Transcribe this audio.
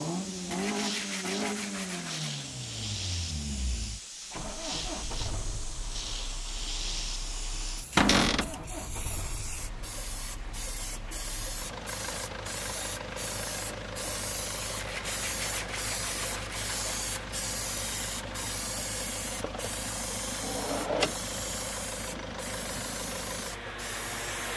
(no speech)